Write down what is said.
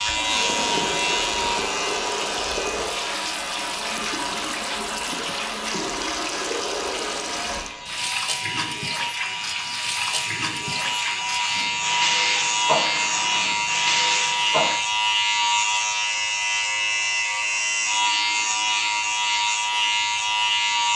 (no speech)